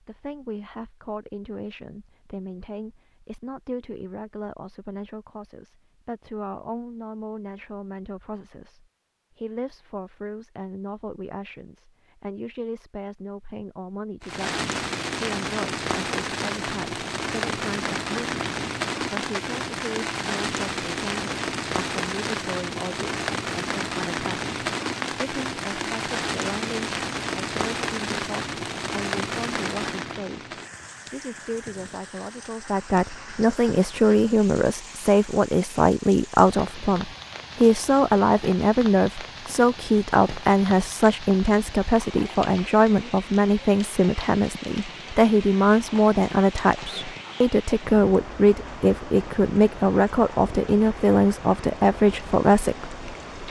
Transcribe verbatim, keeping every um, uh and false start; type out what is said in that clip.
The thing we have called intuition, they maintain, is not due to irregular or supernatural causes, but to our own normal natural mental processes. He lives for thrills and novel reactions, and usually spares no pain or money to get them. He enjoys, as his own type, certain kinds of movement, but he constitutes no such example of the movie-going audience as some other type. Taking as passive surroundings as those in the thought and respond to what is said. This is due to the psychological fact that nothing is truly humorous save what is slightly out of plumb. He is so alive in every nerve, so keyed up, and has such intense capacity for enjoyment of many things simultaneously, that he demands more than other types. The ticker would read if it could make a record of the inner feelings of the average thoracic.